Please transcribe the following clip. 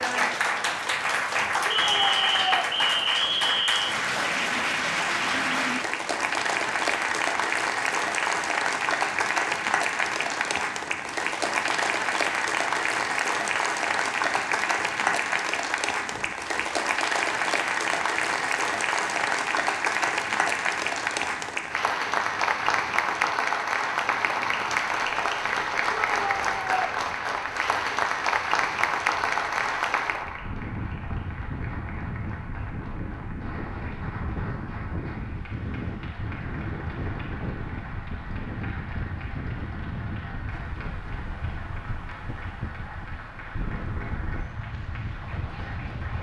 (no speech)